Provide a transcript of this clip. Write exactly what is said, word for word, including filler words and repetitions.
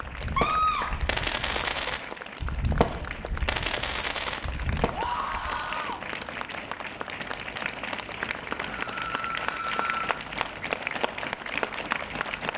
(no speech)